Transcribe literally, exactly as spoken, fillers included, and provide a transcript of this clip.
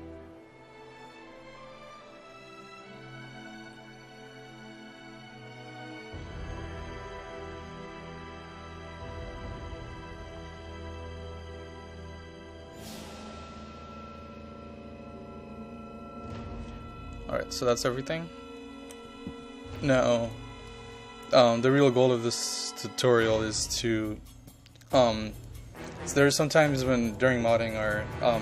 Alright, so that's everything. Now, um, the real goal of this tutorial is to, um, so there are some times when during modding our um,